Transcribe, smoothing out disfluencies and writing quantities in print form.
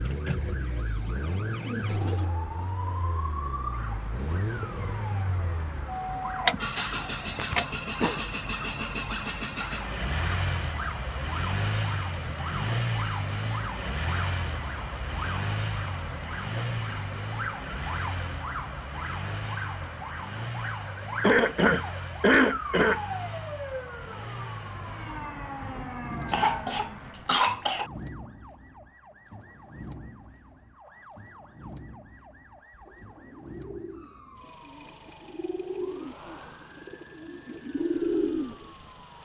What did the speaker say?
(no speech)